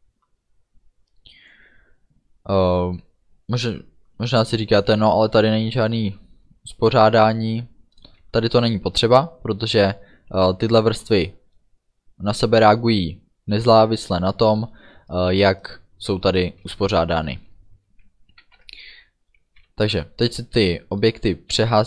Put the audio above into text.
Možná si říkáte, no ale tady není žádný uspořádání. Tady to není potřeba, protože tyhle vrstvy na sebe reagují nezávisle na tom, jak jsou tady uspořádány. Takže teď si ty objekty přeházíme